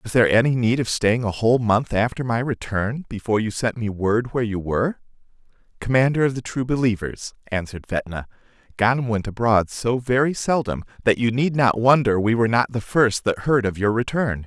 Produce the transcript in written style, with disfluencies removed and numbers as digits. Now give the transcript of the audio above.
Was there any need of staying a whole month after my return before you sent me word where you were?" "Commander of the true believers," answered Fetnah, "Ganem went abroad so very seldom that you need not wonder we were not the first that heard of your return.